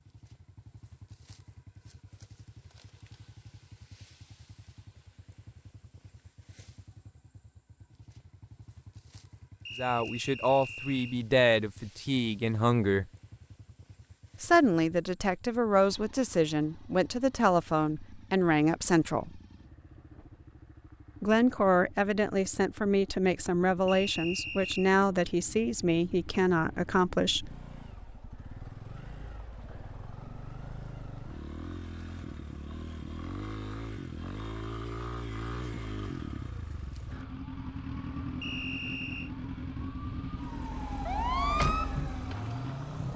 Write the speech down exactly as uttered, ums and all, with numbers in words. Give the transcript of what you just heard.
Zhao, we should all three be dead of fatigue and hunger. Suddenly, the detective arose with decision, went to the telephone, and rang up Central. Glencore evidently sent for me to make some revelations, which now that he sees me, he cannot accomplish.